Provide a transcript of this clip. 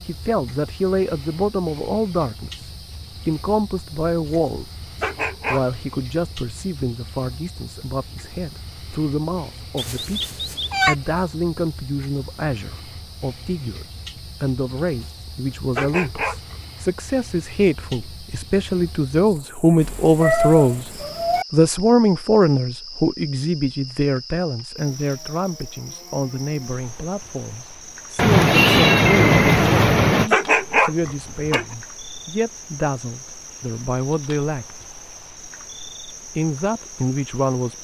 He felt that he lay at the bottom of all darkness, encompassed by a wall, while he could just perceive in the far distance above his head, through the mouth of the pit, a dazzling confusion of azure, of figures, and of rays, which was Olympus. Success is hateful, especially to those whom it overthrows. The swarming foreigners who exhibited their talents and their trumpetings on the neighboring platforms were despairing, yet dazzled by what they lacked. In that in which one was